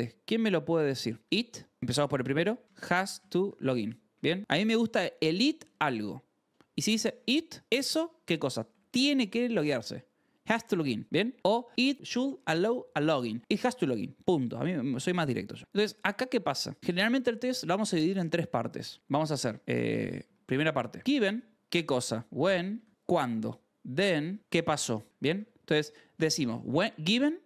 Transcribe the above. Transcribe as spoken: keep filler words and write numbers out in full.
¿Quién me lo puede decir? It, empezamos por el primero, has to login. ¿Bien? A mí me gusta el it algo. Y si dice it, eso, ¿qué cosa? Tiene que loguearse. Has to login, ¿bien? O it should allow a login. It has to login, punto. A mí soy más directo yo. Entonces, ¿acá qué pasa? Generalmente el test lo vamos a dividir en tres partes. Vamos a hacer, eh, primera parte. Given, ¿qué cosa? When, ¿cuándo? Then, ¿qué pasó? ¿Bien? Entonces, decimos, when, given,